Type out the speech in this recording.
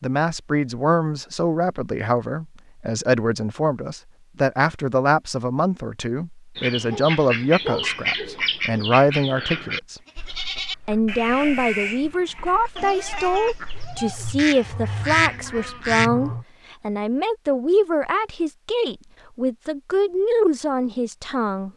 The mass breeds worms so rapidly, however, as Edwards informed us, that after the lapse of a month or two, it is a jumble of yucca scraps and writhing articulates. And down by the weaver's croft I stole to see if the flax were sprung, and I met the weaver at his gate with the good news on his tongue.